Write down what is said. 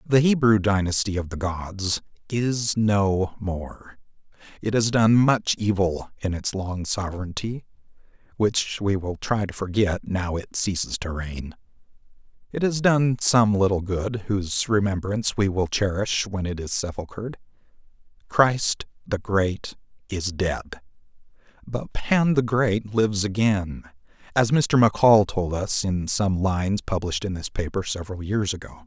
The Hebrew dynasty of the gods is no more. It has done much evil in its long sovereignty, which we will try to forget now it ceases to reign. It has done some little good, whose remembrance we will cherish when it is sepulchred. Christ the Great is dead. But Pan the Great lives again, as Mr. McCall told us in some lines published in this paper several years ago.